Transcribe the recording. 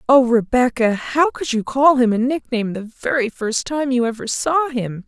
Oh, Rebecca, how could you call him a nickname the very first time you ever saw him?